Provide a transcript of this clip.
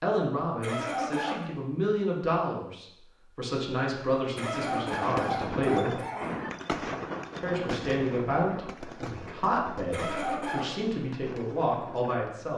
Ellen Robbins says she'd give $1 million for such nice brothers and sisters of ours to play with. Parents were standing about a hotbed, which seemed to be taking a walk all by itself.